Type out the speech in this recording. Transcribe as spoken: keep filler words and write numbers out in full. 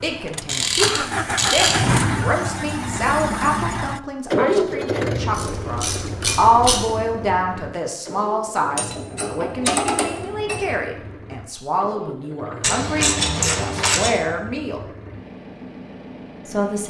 It contains chicken, steak, roast meat, salad, apple dumplings, ice cream, and chocolate frost, all boiled down to this small size so it can be conveniently carried and swallowed when you are hungry for a square meal. So the